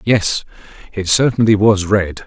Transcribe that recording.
Yes, it certainly was red.